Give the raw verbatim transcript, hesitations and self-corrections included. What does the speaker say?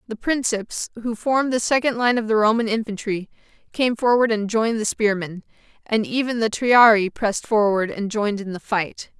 The princeps, who formed the second line of the Roman infantry, came forward and joined the spearmen, and even the triarii pressed forward and joined in the fight.